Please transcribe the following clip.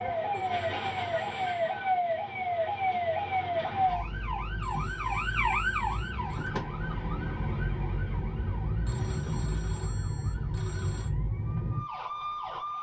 (no speech)